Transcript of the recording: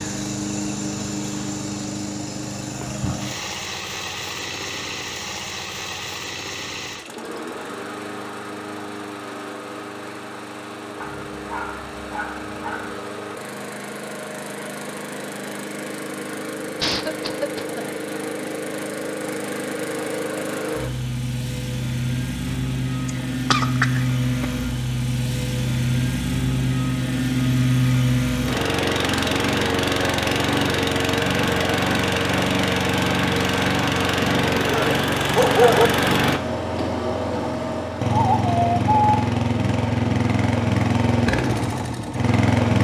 (no speech)